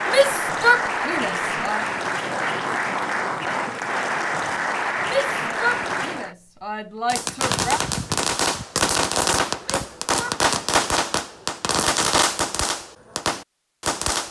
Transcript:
Mr. Penis. Mr. Penis. I'd like to rap.